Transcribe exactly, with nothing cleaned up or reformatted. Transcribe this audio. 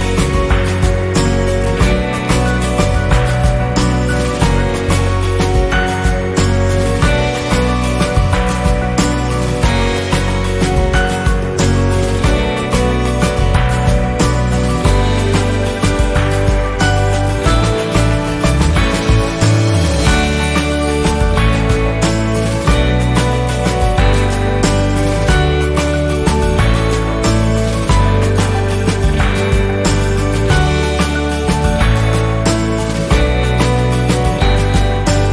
(no speech)